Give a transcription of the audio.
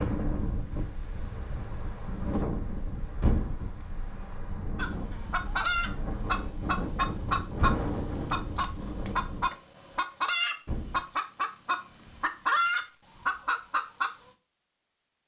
(no speech)